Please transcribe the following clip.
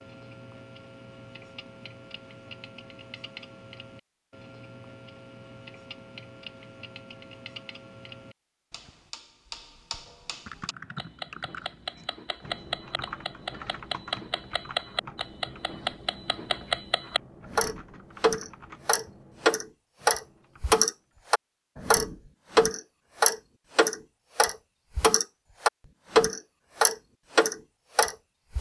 (no speech)